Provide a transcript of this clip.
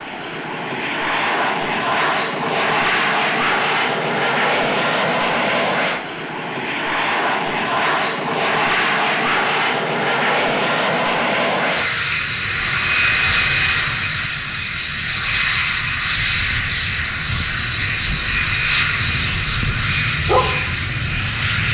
(no speech)